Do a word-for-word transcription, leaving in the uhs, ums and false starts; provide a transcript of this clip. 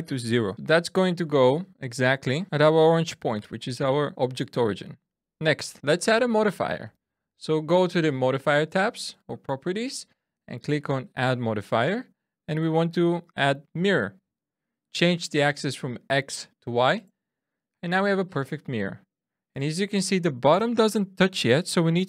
to zero. That's going to go exactly at our orange point, which is our object origin. Next, let's add a modifier. So go to the modifier tabs or properties and click on add modifier. And we want to add mirror. Change the axis from X to Y. And now we have a perfect mirror. And as you can see, the bottom doesn't touch yet, so we need